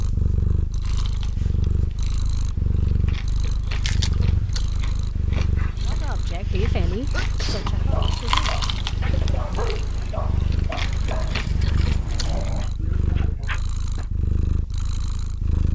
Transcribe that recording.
Not an object, if any, such as